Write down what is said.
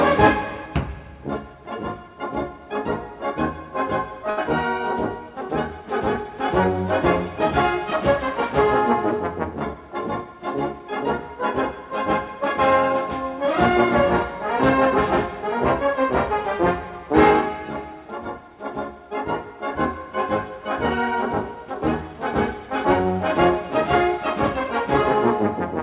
(no speech)